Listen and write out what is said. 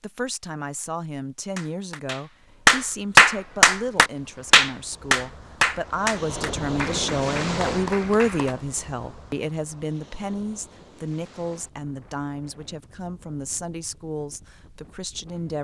The first time I saw him 10 years ago, he seemed to take but little interest in our school, but I was determined to show him that we were worthy of his help. It has been the pennies, the nickels, and the dimes which have come from the Sunday schools, the Christian Endeavor,